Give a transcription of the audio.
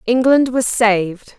England was saved.